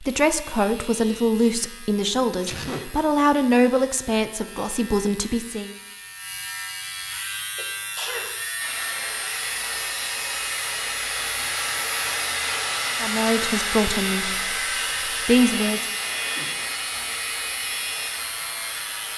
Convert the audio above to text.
The dress coat was a little loose in the shoulders, but allowed a noble expanse of glossy bosom to be seen. Our marriage has brought on me these words.